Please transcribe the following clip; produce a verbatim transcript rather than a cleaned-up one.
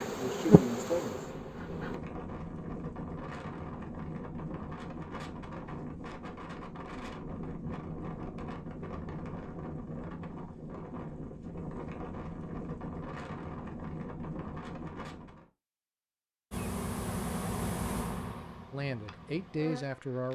Landed eight days after our